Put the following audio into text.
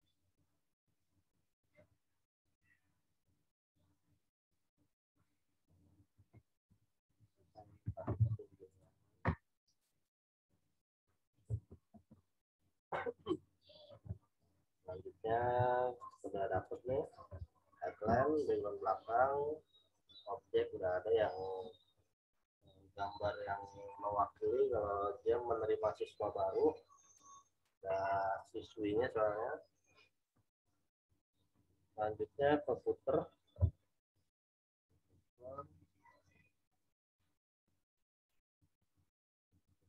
Selanjutnya sudah dapat nih headline, background belakang, objek udah ada yang gambar yang mewakili kalau dia menerima siswa baru, dan siswinya soalnya. Selanjutnya ke footer.